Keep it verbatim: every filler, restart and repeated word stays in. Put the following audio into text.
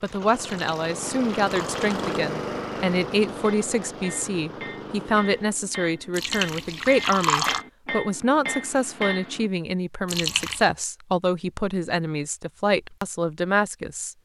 But the Western allies soon gathered strength again, and in eight forty-six B C, he found it necessary to return with a great army, but was not successful in achieving any permanent success, although he put his enemies to flight. Castle of Damascus.